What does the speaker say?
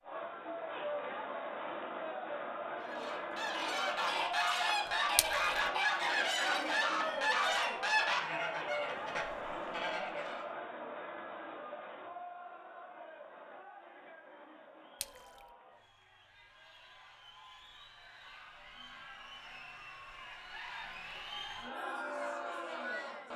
(no speech)